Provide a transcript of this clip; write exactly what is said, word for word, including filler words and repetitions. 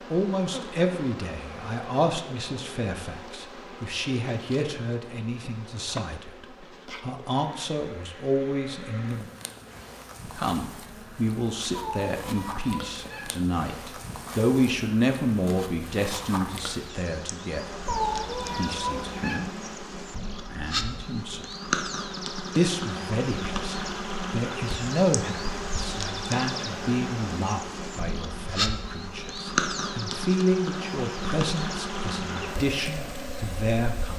Almost every day I asked Missus Fairfax if she had yet heard anything decided. Her answer was always in the... Come, we will sit there in peace tonight, though we should never more be destined to sit there together. He seated me, and himself. This was very pleasant. There is no happiness like that of being loved by your fellow creatures, and feeling that your presence is an addition to their comfort.